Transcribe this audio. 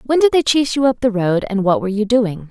When did they chase you up the road and what were you doing?